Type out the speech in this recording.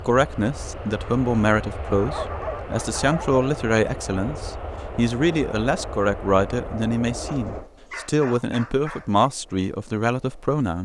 correctness, that humble merit of prose, as the central literary excellence, he is really a less correct writer than he may seem, still with an imperfect mastery of the relative pronoun.